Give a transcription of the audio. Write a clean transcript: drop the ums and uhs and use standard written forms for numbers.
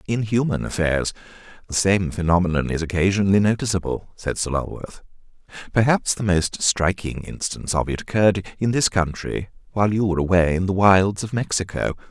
In human affairs, the same phenomenon is occasionally noticeable, said Sir Lulworth. Perhaps the most striking instance of it occurred in this country while you were away in the wilds of Mexico,